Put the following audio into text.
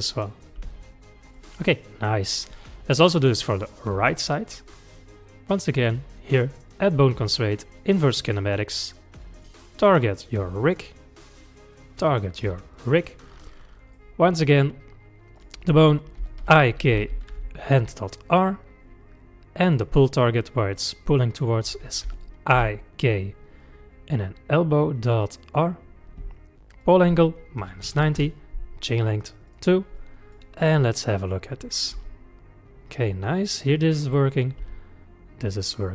as well. Okay, nice. Let's also do this for the right side. Once again, here at Bone Constraint, Inverse Kinematics, target your rig, target your rig. Once again, the bone IK hand.R, and the pull target where it's pulling towards is IK and then elbow.R. Pull angle -90, chain length 2, and let's have a look at this. Okay, nice. Here this is working. This is working.